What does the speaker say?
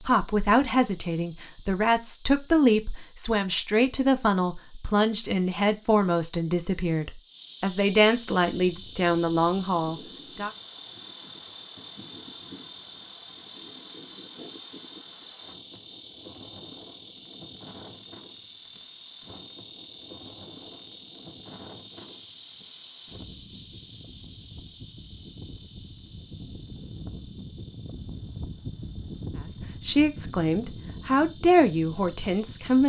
Hop, without hesitating, the rats took the leap, swam straight to the funnel, plunged in head foremost, and disappeared. As they danced lightly down the long hall, she exclaimed, "How dare you, Hortense, come